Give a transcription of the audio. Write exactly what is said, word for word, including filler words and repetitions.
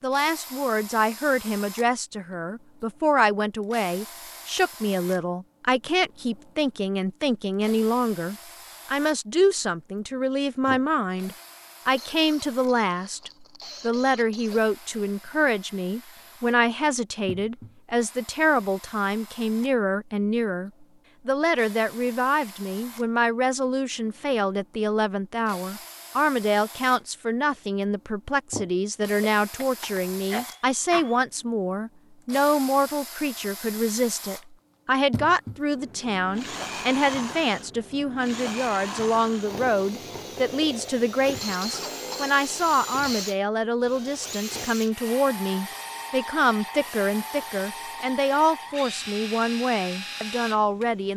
The last words I heard him address to her, before I went away, shook me a little. I can't keep thinking and thinking any longer. I must do something to relieve my mind. I came to the last, the letter he wrote to encourage me, when I hesitated, as the terrible time came nearer and nearer. The letter that revived me when my resolution failed at the eleventh hour. Armadale counts for nothing in the perplexities that are now torturing me. I say once more, no mortal creature could resist it. I had got through the town and had advanced a few hundred yards along the road that leads to the great house when I saw Armadale at a little distance coming toward me. They come thicker and thicker, and they all force me one way. I've done already in